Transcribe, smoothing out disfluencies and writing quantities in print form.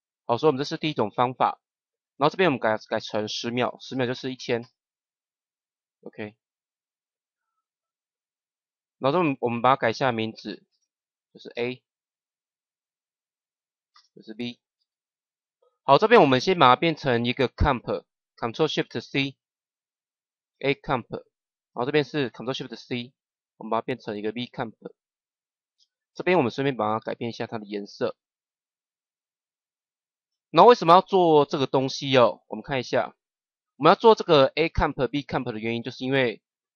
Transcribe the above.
好，所以我们这是第一种方法。然后这边我们改成10秒，10秒就是1天。OK。然后我们把它改一下名字，就是 A， 就是 B。好，这边我们先把它变成一个 comp，Ctrl+Shift+C，A comp， 然后这边是 Ctrl+Shift+C， 我们把它变成一个 B comp。这边我们顺便把它改变一下它的颜色。然后为什么要做这个东西哦？我们看一下，我们要做这个 A comp、B comp 的原因，就是因为